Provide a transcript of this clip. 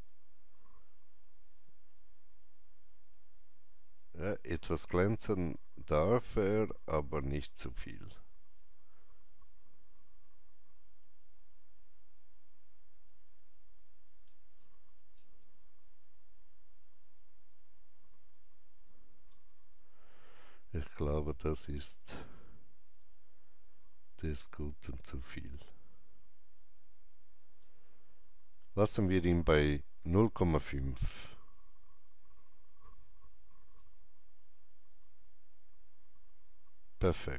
Ja, etwas glänzen darf er, aber nicht zu viel. Ich glaube, das ist des Guten zu viel. Lassen wir ihn bei 0,5. Perfekt.